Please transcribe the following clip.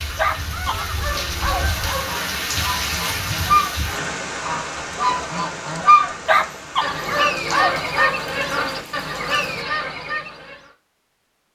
(no speech)